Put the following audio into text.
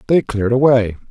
they cleared away.